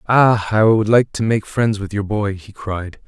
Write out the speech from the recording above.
"Ah, I would like to make friends with your boy," he cried.